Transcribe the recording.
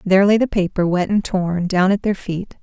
There lay the paper, wet and torn, down at their feet.